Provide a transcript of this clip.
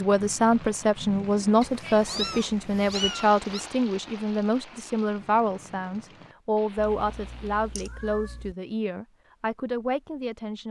where the sound perception was not at first sufficient to enable the child to distinguish even the most dissimilar vowel sounds, although uttered loudly close to the ear, I could awaken the attention